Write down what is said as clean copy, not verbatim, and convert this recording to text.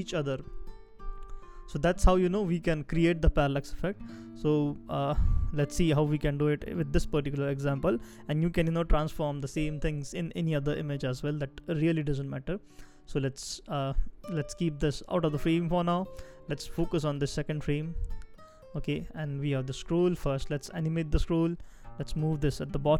each other. So that's how we can create the parallax effect. So let's see how we can do it with this particular example, and you can transform the same things in any other image as well. That really doesn't matter. So let's keep this out of the frame for now. Let's focus on the second frame. Okay, and we have the scroll. First let's animate the scroll. Let's move this at the bottom.